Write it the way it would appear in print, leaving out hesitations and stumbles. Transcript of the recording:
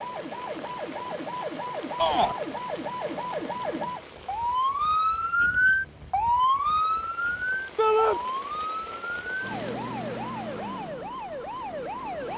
Philip!